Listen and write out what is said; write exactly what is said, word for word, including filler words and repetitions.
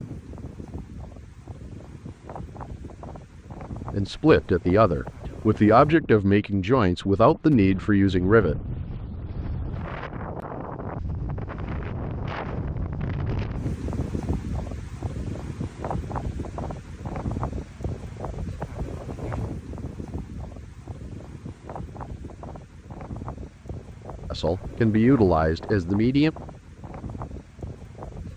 and split at the other, with the object of making joints without the need for using rivet. Can be utilized as the medium